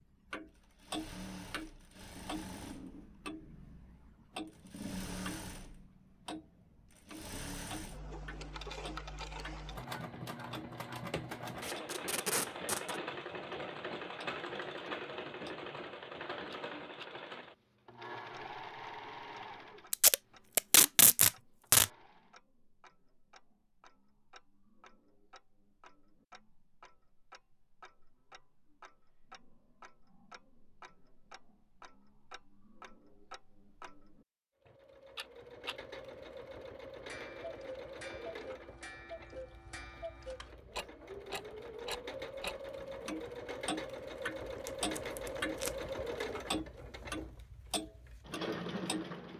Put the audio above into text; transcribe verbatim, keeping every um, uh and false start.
(no speech)